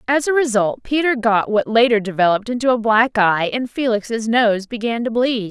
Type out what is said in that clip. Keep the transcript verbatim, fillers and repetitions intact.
As a result, Peter got what later developed into a black eye and Felix's nose began to bleed.